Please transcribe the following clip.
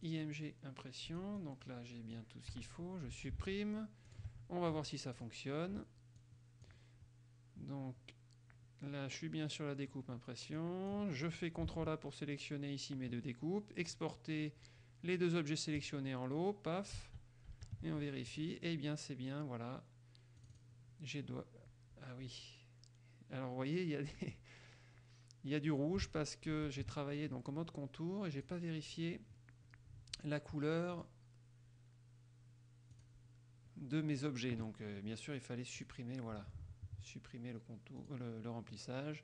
IMG impression, donc là j'ai bien tout ce qu'il faut, je supprime, on va voir si ça fonctionne. Donc là je suis bien sur la découpe impression, je fais CTRL A pour sélectionner ici mes deux découpes, exporter les deux objets sélectionnés en lot, paf, et on vérifie, et bien c'est bien, voilà. Ah oui, alors vous voyez, il y a du rouge parce que j'ai travaillé donc en mode contour et j'ai pas vérifié la couleur de mes objets. Donc bien sûr il fallait supprimer, voilà, supprimer le contour, le remplissage.